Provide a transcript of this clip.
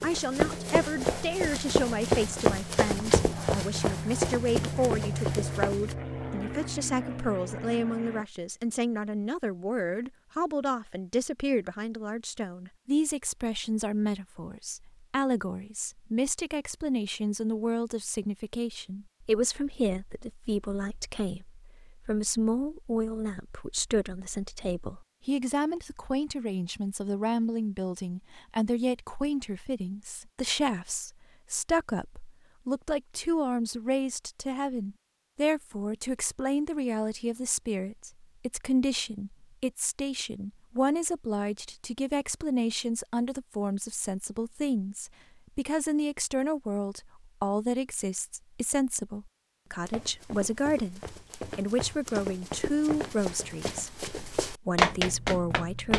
I shall not ever dare to show my face to my friends. I wish you had missed your way before you took this road." And he fetched a sack of pearls that lay among the rushes, and saying not another word, hobbled off and disappeared behind a large stone. These expressions are metaphors, allegories, mystic explanations in the world of signification. It was from here that the feeble light came, from a small oil lamp which stood on the centre table. He examined the quaint arrangements of the rambling building and their yet quainter fittings. The shafts, stuck up, looked like 2 arms raised to heaven. Therefore, to explain the reality of the spirit, its condition, its station, one is obliged to give explanations under the forms of sensible things, because in the external world all that exists is sensible. The cottage was a garden, in which were growing 2 rose trees. One of these bore white roses.